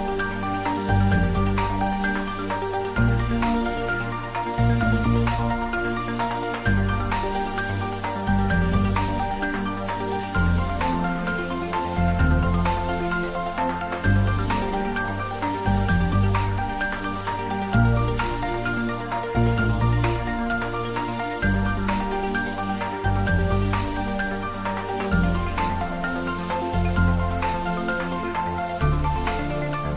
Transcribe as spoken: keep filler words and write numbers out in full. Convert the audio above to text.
(no speech)